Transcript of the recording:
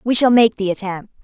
We shall make the attempt.